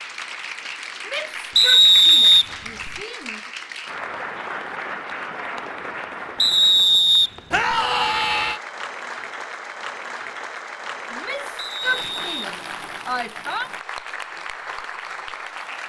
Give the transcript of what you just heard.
I found